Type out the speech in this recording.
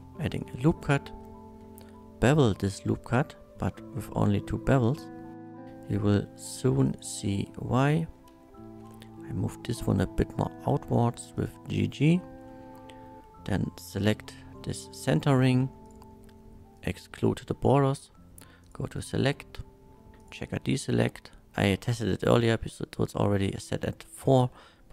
adding a loop cut, bevel this loop cut, but with only 2 bevels. You will soon see why. I move this one a bit more outwards with GG. Then select this centering, exclude the borders, go to select, checker deselect. I tested it earlier, so it's already set at 4,